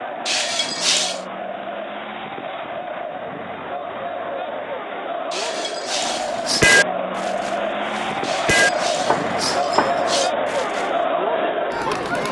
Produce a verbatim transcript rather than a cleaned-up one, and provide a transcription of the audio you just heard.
(no speech)